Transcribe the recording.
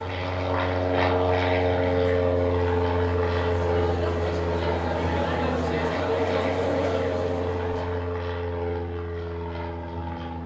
(no speech)